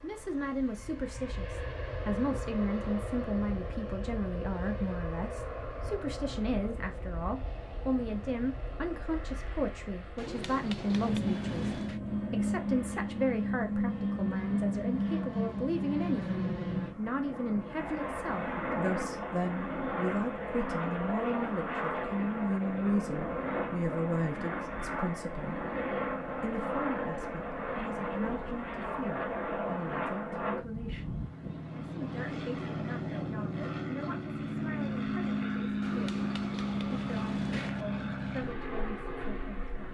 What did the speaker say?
Mrs. Madden was superstitious, as most ignorant and simple-minded people generally are, more or less. Superstition is, after all, only a dim, unconscious poetry which is latent in most natures, except in such very hard practical minds as are incapable of believing in anything, not even in heaven itself. Thus, then, without quitting the moral knowledge of common human reason, we have arrived at its principle. In the former aspect, it has an analogy to fear, and a latter to inclination. I see dark faces not very yonder, and I want to see smiling and pleasant faces too. Mr. Austin struggled to release its